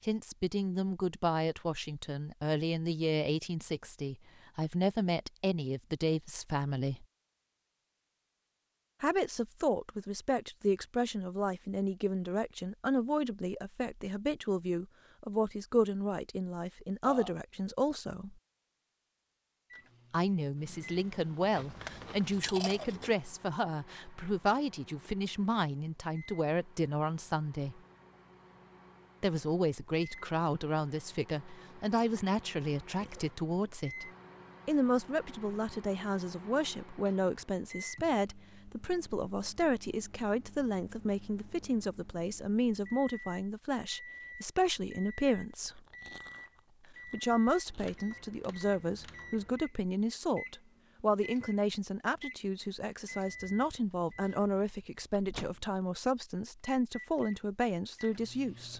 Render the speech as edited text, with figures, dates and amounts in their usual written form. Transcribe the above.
Since bidding them goodbye at Washington early in the year 1860, I've never met any of the Davis family. Habits of thought with respect to the expression of life in any given direction unavoidably affect the habitual view of what is good and right in life in other directions also. I know Mrs. Lincoln well, and you shall make a dress for her, provided you finish mine in time to wear at dinner on Sunday. There was always a great crowd around this figure, and I was naturally attracted towards it. In the most reputable latter-day houses of worship, where no expense is spared, the principle of austerity is carried to the length of making the fittings of the place a means of mortifying the flesh, especially in appearance, which are most patent to the observers whose good opinion is sought, while the inclinations and aptitudes whose exercise does not involve an honorific expenditure of time or substance tends to fall into abeyance through disuse.